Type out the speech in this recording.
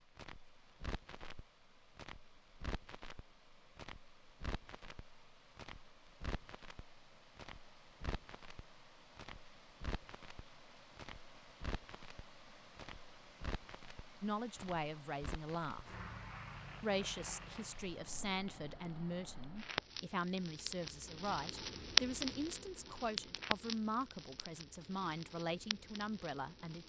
Acknowledged way of raising a laugh. Ratius' History of Sandford and Merton, if our memory serves us aright, there is an instance quoted of remarkable presence of mind relating to an umbrella and its